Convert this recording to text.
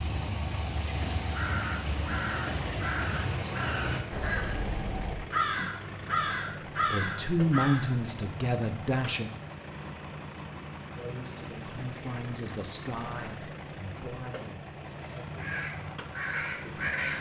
Where two mountains together dashing, rose to the confines of the sky and blind as everything.